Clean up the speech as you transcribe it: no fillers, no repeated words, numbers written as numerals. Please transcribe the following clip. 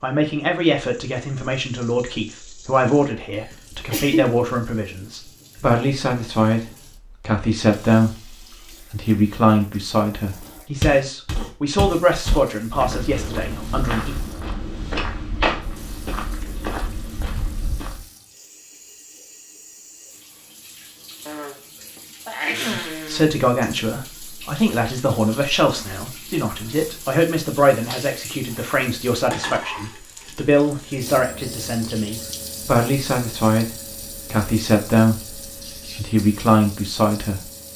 by making every effort to get information to Lord Keith, who I have ordered here, to complete their water and provisions. Badly satisfied, Cathy sat down, and he reclined beside her. He says, "We saw the Brest squadron pass us yesterday under an Said to Gargantua, "I think that is the horn of a shell snail. Do not eat it. I hope Mr. Bryden has executed the frames to your satisfaction. The bill he is directed to send to me." Badly satisfied, Cathy sat down, and he reclined beside her.